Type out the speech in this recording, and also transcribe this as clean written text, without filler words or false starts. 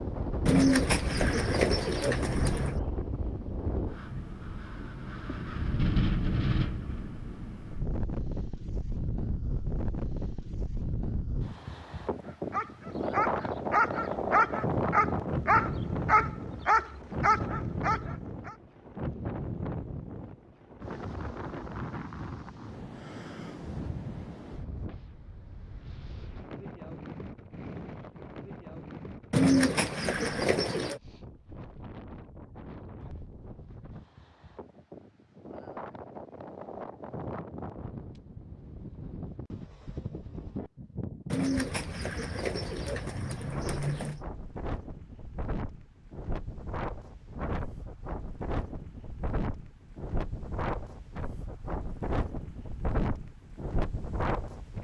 (no speech)